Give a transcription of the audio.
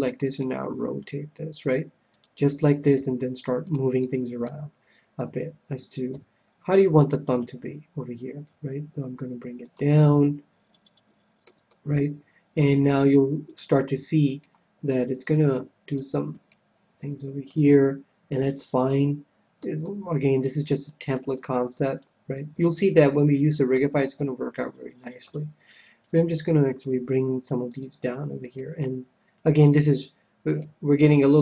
like this, and now rotate this, right? Just like this, and then start moving things around a bit as to how do you want the thumb to be over here, right? So I'm going to bring it down, right? And now you'll start to see that it's going to do some things over here, and that's fine. Again, this is just a template concept, right? You'll see that when we use the Rigify, it's going to work out very nicely. But I'm just going to actually bring some of these down over here. And again, this is, we're getting a little